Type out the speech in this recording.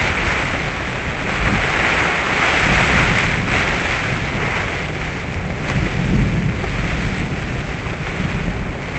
(no speech)